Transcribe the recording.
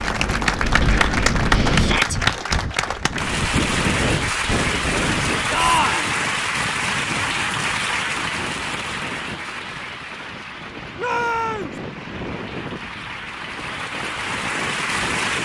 (no speech)